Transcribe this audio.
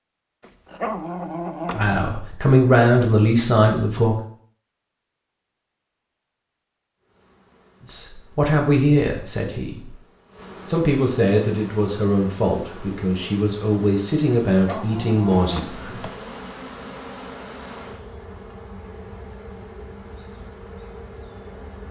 Wow. Coming round on the lee side of the fog. "What have we here?" said he. Some people said that it was her own fault, because she was always sitting about eating marzipan.